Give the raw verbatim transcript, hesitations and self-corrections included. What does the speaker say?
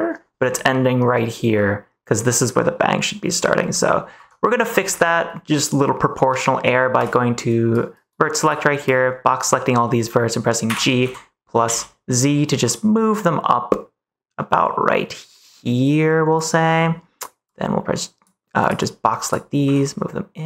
but it's ending right here because this is where the bang should be starting. So we're going to fix that, just a little proportional error by going to vert select right here, box selecting all these verts and pressing G plus Z to just move them up about right here, we'll say. Then we'll press uh, just box select these, move them in.